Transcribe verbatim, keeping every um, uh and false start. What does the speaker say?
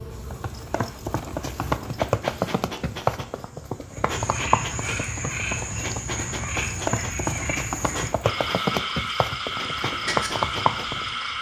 (no speech)